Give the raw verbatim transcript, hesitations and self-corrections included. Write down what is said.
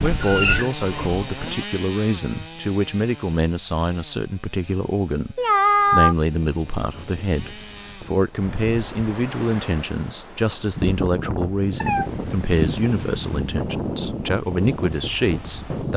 Wherefore it is also called the particular reason, to which medical men assign a certain particular organ, namely the middle part of the head. For it compares individual intentions, just as the intellectual reason compares universal intentions, which are of iniquitous sheets,